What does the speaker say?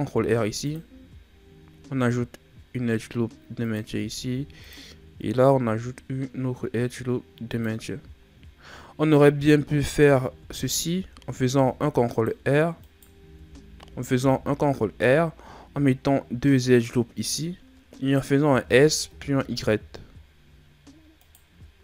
CTRL R ici. On ajoute une edge loop de maintien ici. Et là, on ajoute une autre edge loop de maintien. On aurait bien pu faire ceci en faisant un CTRL R. En faisant un CTRL R. En mettant deux edge loops ici. Et en faisant un S puis un Y.